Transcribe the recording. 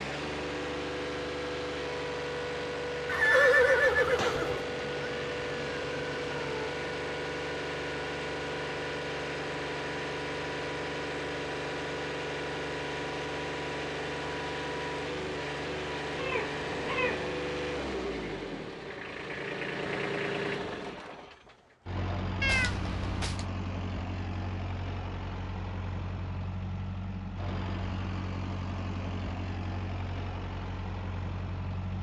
(no speech)